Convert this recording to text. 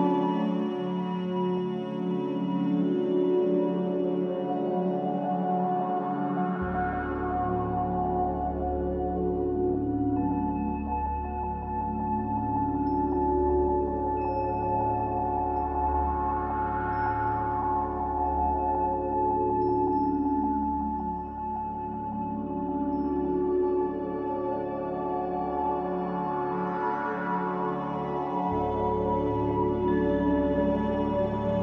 (no speech)